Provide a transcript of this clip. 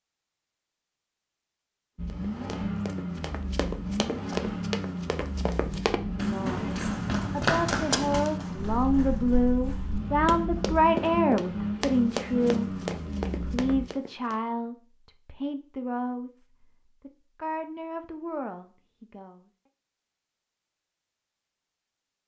Above the hill, along the blue, round the bright air with footing true, please the child to paint the rose, the gardener of the world he goes.